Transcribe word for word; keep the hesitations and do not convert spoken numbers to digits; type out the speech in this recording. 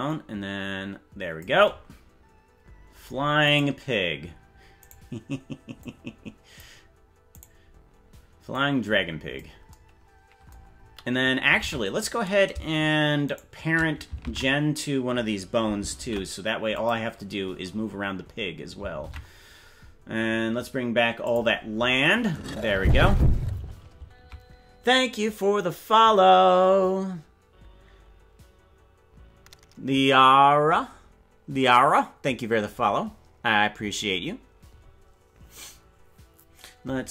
And then, there we go. Flying pig. Flying dragon pig. And then, actually, let's go ahead and parent Jen to one of these bones, too. So that way, all I have to do is move around the pig as well. And let's bring back all that land. There we go. Thank you for the follow. Liara. Liara, thank you for the follow. I appreciate you. Let's